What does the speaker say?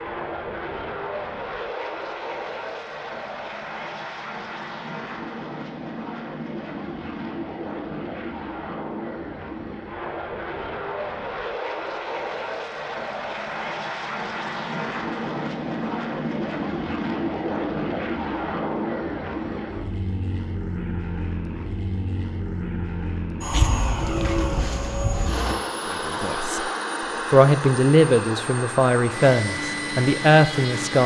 For I had been delivered as from the fiery furnace, and the earth and the sky